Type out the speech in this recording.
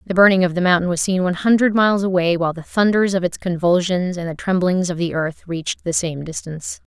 The burning of the mountain was seen 100 miles away, while the thunders of its convulsions and the tremblings of the earth reached the same distance.